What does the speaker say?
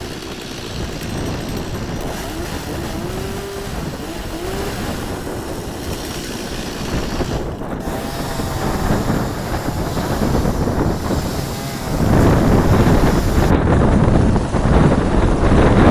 (no speech)